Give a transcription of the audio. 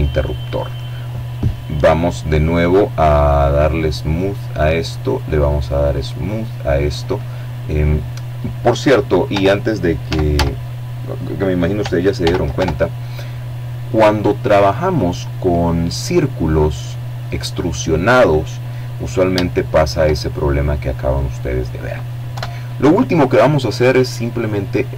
interruptor. Vamos de nuevo a darle smooth a esto, le vamos a dar smooth a esto. Por cierto, y antes de que me imagino ustedes ya se dieron cuenta, cuando trabajamos con círculos extrusionados, usualmente pasa ese problema que acaban ustedes de ver. Lo último que vamos a hacer es simplemente